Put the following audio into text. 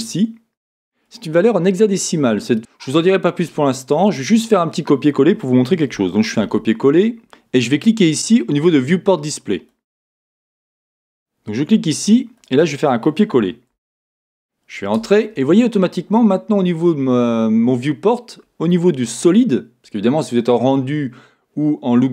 ci. C'est une valeur en hexadécimal. Je vous en dirai pas plus pour l'instant. Je vais juste faire un petit copier-coller pour vous montrer quelque chose. Donc je fais un copier-coller et je vais cliquer ici au niveau de Viewport Display. Donc je clique ici et là je vais faire un copier-coller. Je fais entrer et vous voyez automatiquement maintenant au niveau de mon viewport, au niveau du solide, parce qu'évidemment si vous êtes en rendu ou en look